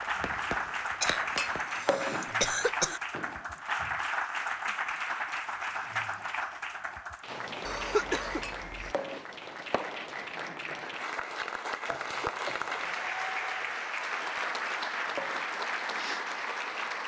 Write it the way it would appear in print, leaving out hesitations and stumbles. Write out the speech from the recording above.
(no speech)